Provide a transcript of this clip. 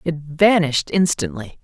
It vanished instantly.